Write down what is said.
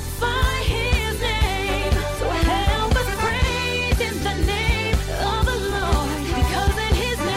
(no speech)